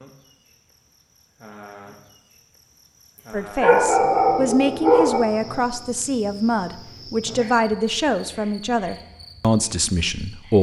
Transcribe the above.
Face was making his way across the sea of mud, which divided the shows from each other. Advanced mission, or